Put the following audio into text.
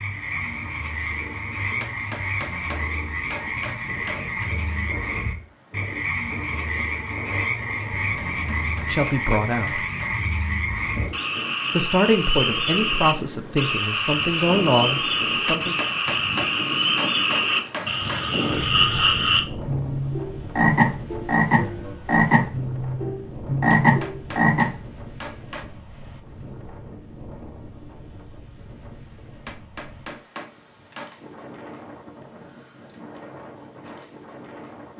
shall be brought out. The starting point of any process of thinking is something going on, something...